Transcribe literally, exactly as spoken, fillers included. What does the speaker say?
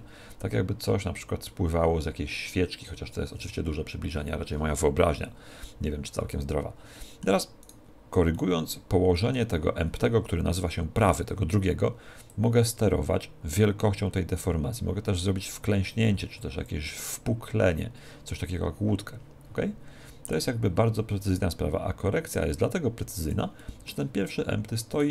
Tak jakby coś na przykład spływało z jakiejś świeczki, chociaż to jest oczywiście duże przybliżenie, a raczej moja wyobraźnia. Nie wiem, czy całkiem zdrowa. Teraz korygując położenie tego emptego, który nazywa się prawy, tego drugiego, mogę sterować wielkością tej deformacji. Mogę też zrobić wklęśnięcie, czy też jakieś wpuklenie, coś takiego jak łódkę. Okay? To jest jakby bardzo precyzyjna sprawa, a korekcja jest dlatego precyzyjna, że ten pierwszy empty stoi